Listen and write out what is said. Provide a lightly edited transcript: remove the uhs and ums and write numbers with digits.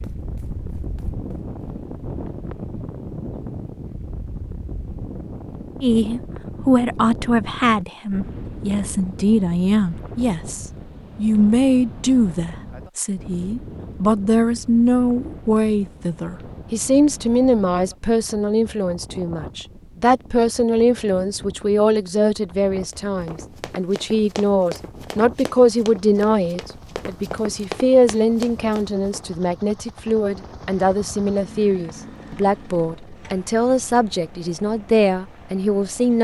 He who had ought to have had him. Yes, indeed I am. Yes, you may do that, said he, but there is no way thither. He seems to minimize personal influence too much. That personal influence which we all exert at various times, and which he ignores, not because he would deny it, but because he fears lending countenance to the magnetic fluid and other similar theories. Blackboard. Until the subject it is not there, and he will see